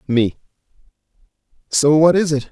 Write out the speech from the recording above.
Me. So what is it?